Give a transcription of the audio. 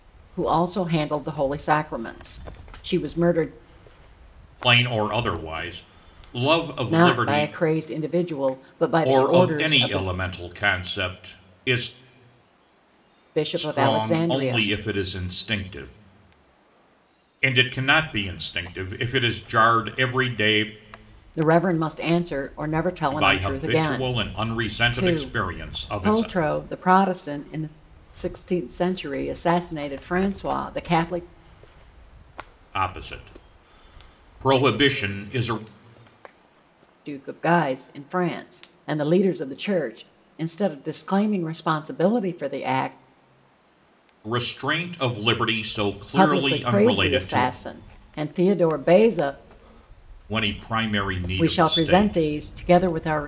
who also handled the Holy Sacraments. She was murdered, plain or otherwise. Love of not liberty, by a crazed individual, but by the orders of any elemental concept, is Bishop of Alexandria only if it is instinctive. And it cannot be instinctive if it is jarred every day. The Reverend must answer or never tell an untruth again. By habitual and unresented experience of Poltrot, the Protestant in the 16th century, assassinated Francois, the Catholic. Opposite. Prohibition is a Duke of Guise in France, and the leaders of the church, instead of disclaiming responsibility for the act, restraint of liberty so clearly unrelated assassin, and Theodore Beza, when he primary need we shall present these together with our